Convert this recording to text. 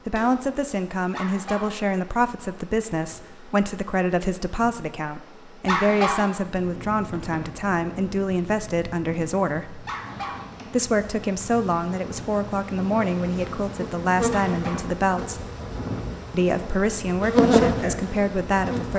The balance of this income and his double share in the profits of the business went to the credit of his deposit account, and various sums have been withdrawn from time to time and duly invested under his order. This work took him so long that it was 4 o'clock in the morning when he had quilted the last diamond into the belt. The of Parisian workmanship as compared with that of a